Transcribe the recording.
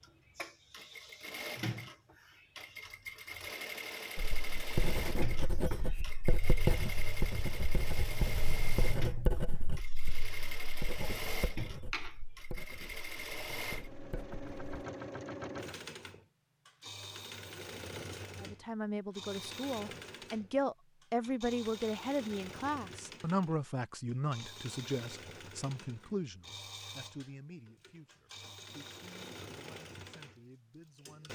I'm able to go to school, and guilt everybody will get ahead of me in class. A number of facts unite to suggest some conclusions as to the immediate future. The 20th century bids one